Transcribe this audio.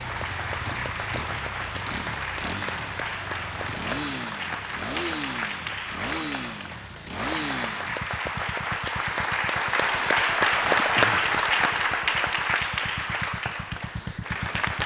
(no speech)